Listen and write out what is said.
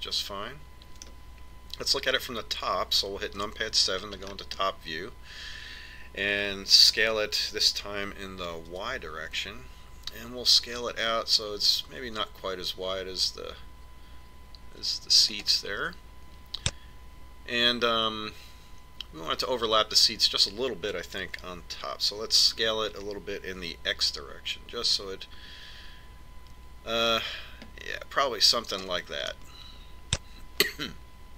just fine. Let's look at it from the top. So we'll hit numpad 7 to go into top view and scale it this time in the Y direction, and we'll scale it out so it's maybe not quite as wide as the seats there, and we want it to overlap the seats just a little bit, I think, on top. So let's scale it a little bit in the X direction, just so it yeah, probably something like that.